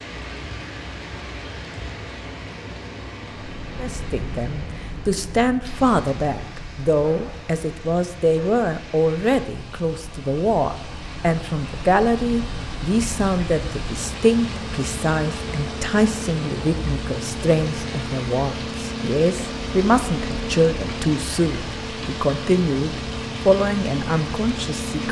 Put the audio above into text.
Requesting them to stand farther back, though, as it was, they were already close to the wall, and from the gallery resounded the distinct, precise, enticingly rhythmical strains of the waltz. Yes, we mustn't have children too soon, he continued, following an unconscious sequence